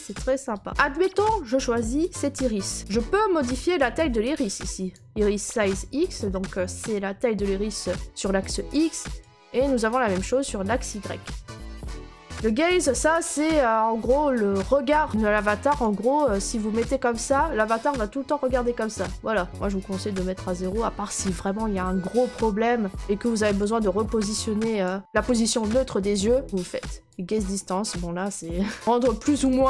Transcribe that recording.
C'est très sympa. Admettons, je choisis cet iris. Je peux modifier la taille de l'iris ici. Iris size X, donc c'est la taille de l'iris sur l'axe X. Et nous avons la même chose sur l'axe Y. Le gaze, ça c'est en gros le regard de l'avatar. En gros, si vous mettez comme ça, l'avatar va tout le temps regarder comme ça. Voilà, moi je vous conseille de mettre à 0, à part si vraiment il y a un gros problème et que vous avez besoin de repositionner la position neutre des yeux, vous le faites. Gaze distance, bon là c'est rendre plus ou moins